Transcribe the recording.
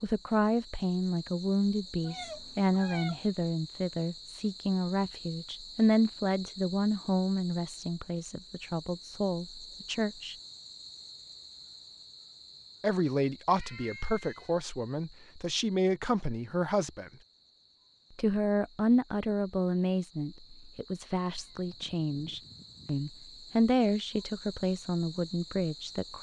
With a cry of pain like a wounded beast, Anna ran hither and thither, seeking a refuge, and then fled to the one home and resting place of the troubled soul, the church. Every lady ought to be a perfect horsewoman, that she may accompany her husband. To her unutterable amazement, it was vastly changed, and there she took her place on the wooden bridge that